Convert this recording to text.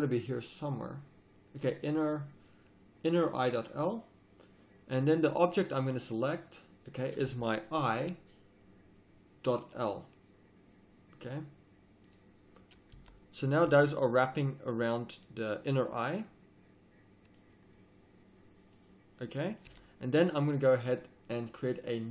to be here somewhere. Okay, inner I.L, and then the object I'm going to select, okay, is my I.L. Okay. So now those are wrapping around the inner I. Okay, and then I'm going to go ahead and create a